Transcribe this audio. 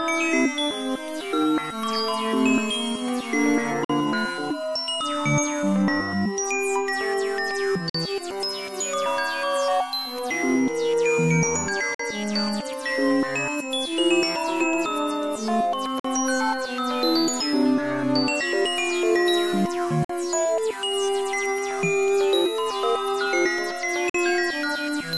(no speech)